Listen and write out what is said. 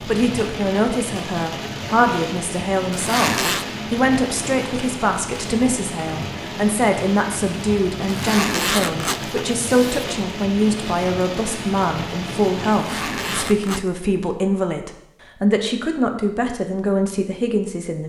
but he took no notice of her, hardly of Mr. Hale himself. He went up straight with his basket to Mrs. Hale, and said in that subdued and gentle tone which is so touching when used by a robust man in full health, speaking to a feeble invalid, and that she could not do better than go and see the Higginses in the